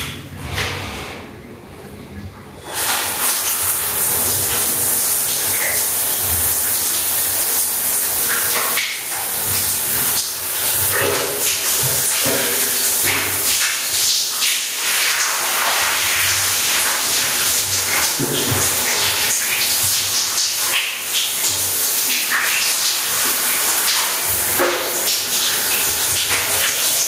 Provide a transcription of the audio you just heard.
(no speech)